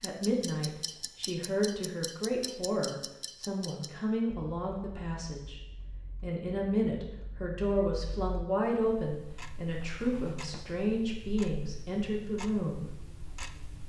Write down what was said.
At midnight, she heard to her great horror someone coming along the passage, and in a minute her door was flung wide open, and a troop of strange beings entered the room.